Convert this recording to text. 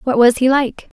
What was he like?